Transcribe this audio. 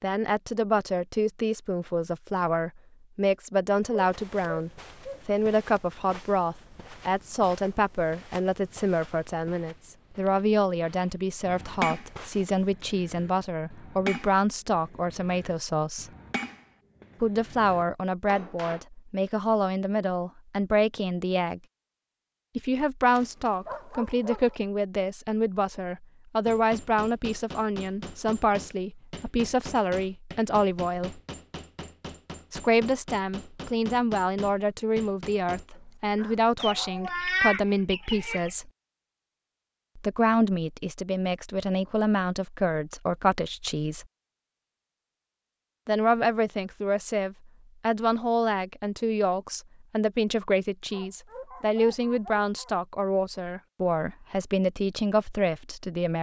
Then add to the butter 2 teaspoonfuls of flour. Mix but don't allow to brown. Thin with a cup of hot broth. Add salt and pepper and let it simmer for 10 minutes. The ravioli are then to be served hot, seasoned with cheese and butter, or with brown stock or tomato sauce. Put the flour on a breadboard, make a hollow in the middle, and break in the egg. If you have brown stock, complete the cooking with this and with butter. Otherwise, brown a piece of onion, some parsley, a piece of celery, and olive oil. Scrape the stem, clean them well in order to remove the earth, and, without washing, cut them in big pieces. The ground meat is to be mixed with an equal amount of curds or cottage cheese. Then rub everything through a sieve. Add 1 whole egg and 2 yolks, and a pinch of grated cheese, diluting with brown stock or water. War has been the teaching of thrift to the Americans.